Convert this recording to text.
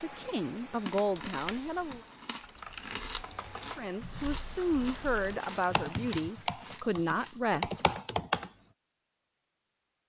The king of Goldtown had a prince who soon heard about her beauty, could not rest